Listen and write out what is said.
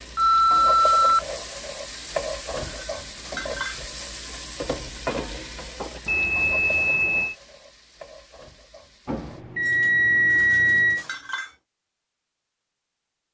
(no speech)